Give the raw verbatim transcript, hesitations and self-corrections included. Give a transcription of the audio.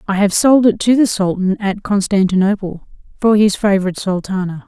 I have sold it to the Sultan at Constantinople for his favourite sultana.